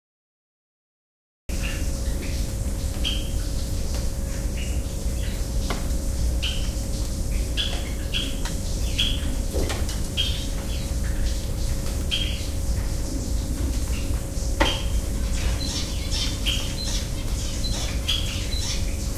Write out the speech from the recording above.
(no speech)